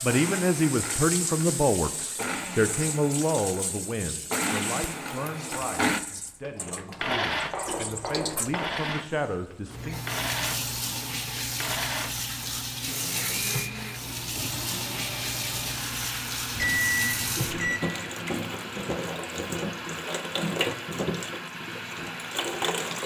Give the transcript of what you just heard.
But even as he was turning from the bulwarks, there came a lull of the wind. The light burned bright and steady on the field, and the face leaped from the shadows distinctly.